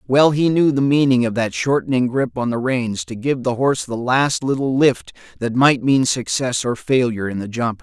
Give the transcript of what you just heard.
Well he knew the meaning of that shortening grip on the reins to give the horse the last little lift that might mean success or failure in the jump.